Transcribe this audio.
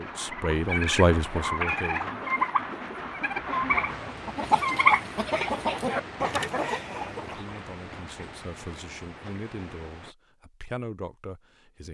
sprayed on the slightest possible occasion. Prima donna consults her physician, and indoors, a piano doctor